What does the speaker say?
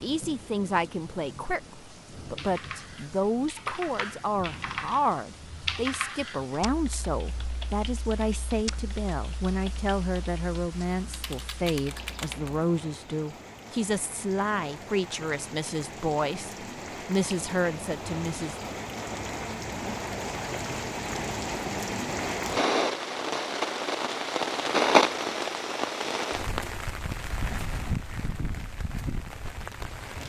easy things I can play quick, but those chords are hard. They skip around so. That is what I say to Belle when I tell her that her romance will fade as the roses do. He's a sly creature, is Mrs. Boyce, Mrs. Hurd said to Mrs.